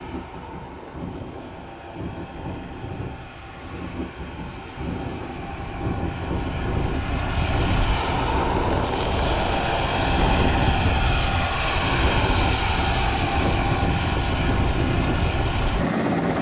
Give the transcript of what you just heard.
(no speech)